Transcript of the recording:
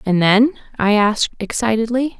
And then? I asked excitedly.